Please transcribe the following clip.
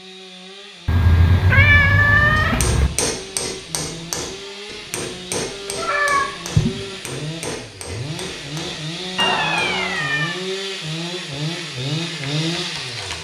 (no speech)